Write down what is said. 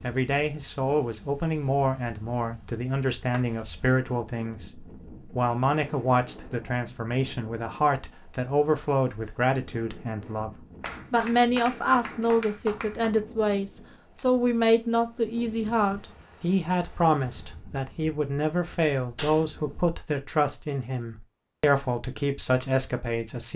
Every day his soul was opening more and more to the understanding of spiritual things, while Monica watched the transformation with a heart that overflowed with gratitude and love. But many of us know the thicket and its ways, so we made not the easy hard. He had promised that he would never fail those who put their trust in him. Careful to keep such escapades a secret.